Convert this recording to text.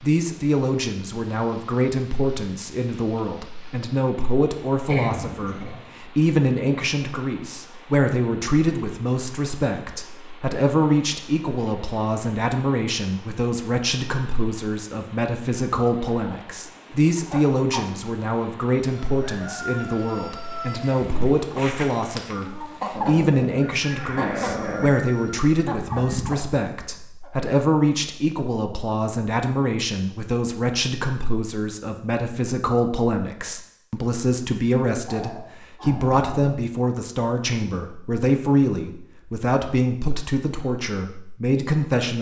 These theologians were now of great importance in the world, and no poet or philosopher, even in ancient Greece, where they were treated with most respect, had ever reached equal applause and admiration with those wretched composers of metaphysical polemics. These theologians were now of great importance in the world, and no poet or philosopher, even in ancient Greece, where they were treated with most respect, had ever reached equal applause and admiration with those wretched composers of metaphysical polemics. Accomplices to be arrested, he brought them before the Star Chamber, where they freely, without being put to the torture, made confession